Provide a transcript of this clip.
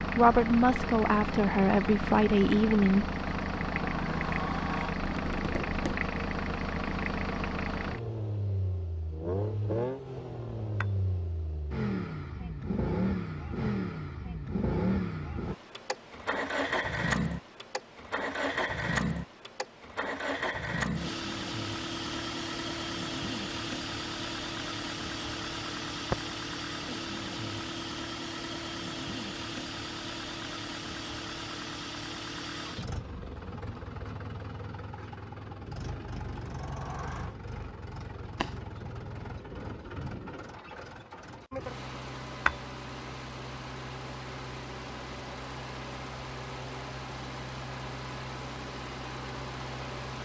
Robert must go after her every Friday evening.